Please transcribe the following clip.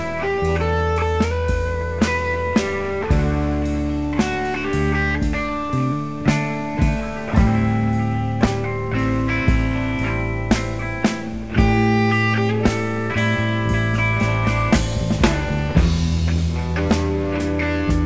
(no speech)